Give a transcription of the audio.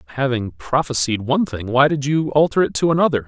Having prophesied one thing, why did you alter it to another?